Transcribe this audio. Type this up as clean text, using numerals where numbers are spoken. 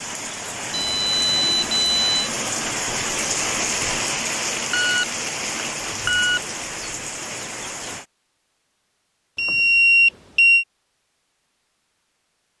(no speech)